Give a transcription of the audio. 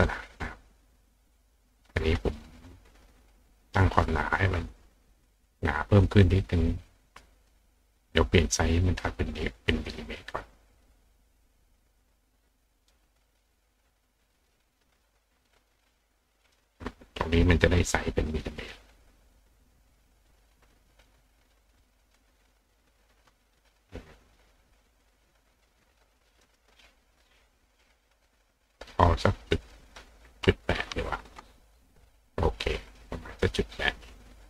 นาดนะครับอันนี้ผมตั้งความหนาให้มันหนาเพิ่มขึ้นนิดนึงเดี๋ยวเปลี่ยนไซส์มันถัดเป็นมิลลิเมตรก่อนตรงนี้มันจะได้ไซส์เป็นมิลลิเมตรพอสักจุด8ดีกว่าโอเคประมาณจะจุด8